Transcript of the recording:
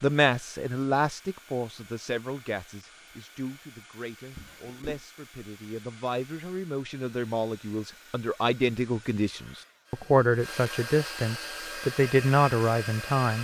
The mass and elastic force of the several gases is due to the greater or less rapidity of the vibratory motion of their molecules under identical conditions. Quartered at such a distance that they did not arrive in time.